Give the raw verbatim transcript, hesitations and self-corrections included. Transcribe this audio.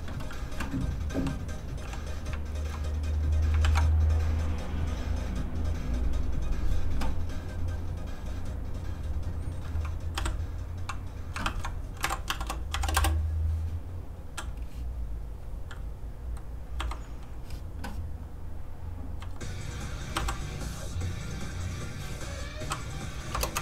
(no speech)